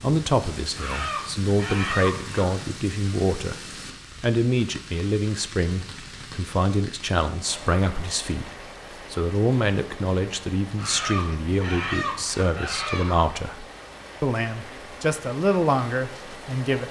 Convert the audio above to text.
On the top of this hill, St. Alban prayed that God would give him water, and immediately a living spring, confined in its channels, sprang up at his feet, so that all men acknowledged that even the stream yielded its service to the martyr. The land just a little longer and give it